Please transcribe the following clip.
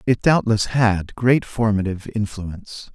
It doubtless had great formative influence.